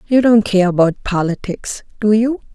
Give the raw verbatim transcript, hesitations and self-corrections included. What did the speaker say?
You don't care about politics, do you?